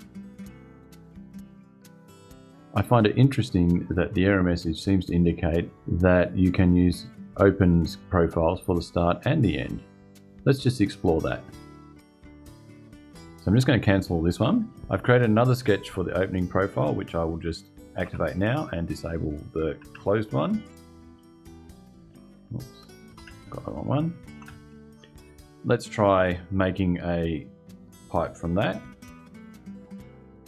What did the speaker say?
I find it interesting that the error message seems to indicate that you can use open profiles for the start and the end. Let's just explore that. So I'm just going to cancel this one. I've created another sketch for the opening profile, which I will just activate now and disable the closed one. Oops, got the wrong one. Let's try making a pipe from that.